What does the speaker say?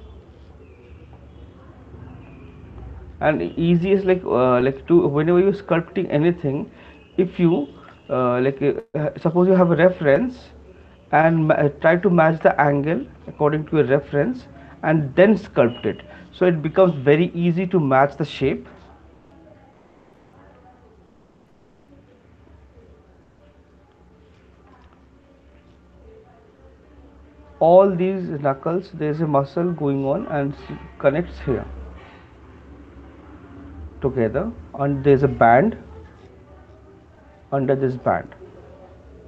And easiest to whenever you're sculpting anything, if you suppose you have a reference and try to match the angle according to your reference and then sculpt it, so it becomes very easy to match the shape. All these knuckles, there is a muscle going on and connects here together, and there is a band under this band.